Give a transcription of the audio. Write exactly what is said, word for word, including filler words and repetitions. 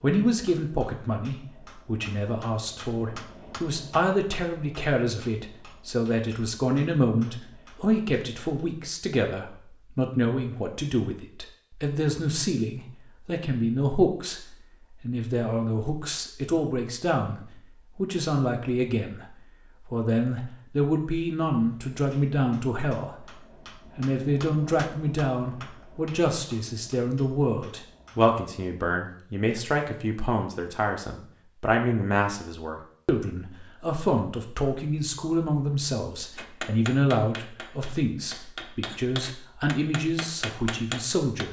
When he was given pocket money, which he never asked for, he was either terribly careless of it, so that it was gone in a moment, or he kept it for weeks together, not knowing what to do with it. If there's no ceiling, there can be no hooks, and if there are no hooks, it all breaks down, which is unlikely again, for then there would be none to drag me down to hell. And if they don't drag me down, what justice is there in the world? Well, continued Byrne, you may strike a few poems that are tiresome, but I mean the mass of his work. Children are fond of talking in school among themselves, and even aloud, of things, pictures, and images of which even soldiers